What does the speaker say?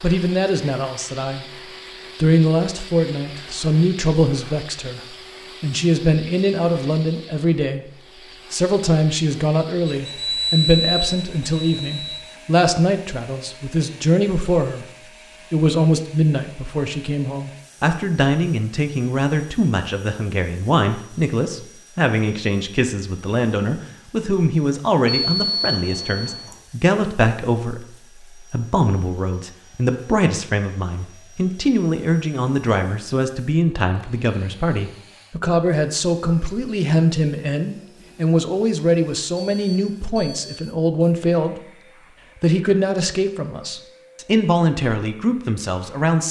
But even that is not all, said I. During the last fortnight, some new trouble has vexed her, and she has been in and out of London every day. Several times she has gone out early, and been absent until evening. Last night, Traddles, with this journey before her, it was almost midnight before she came home. After dining and taking rather too much of the Hungarian wine, Nicholas, having exchanged kisses with the landowner, with whom he was already on the friendliest terms, galloped back over abominable roads in the brightest frame of mind, continually urging on the driver so as to be in time for the governor's party. Micawber had so completely hemmed him in, and was always ready with so many new points if an old one failed, that he could not escape from us. Involuntarily grouped themselves around